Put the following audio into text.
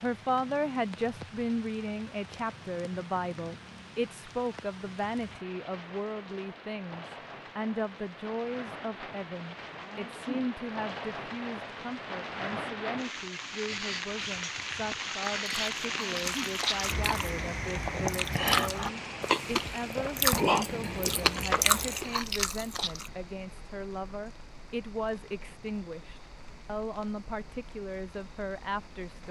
Her father had just been reading a chapter in the Bible. It spoke of the vanity of worldly things and of the joys of heaven. It seemed to have diffused comfort and serenity through her bosom. Such are the particulars which I gathered of this village story. If ever her gentle bosom had entertained resentment against her lover, it was extinguished. On the particulars of her after story.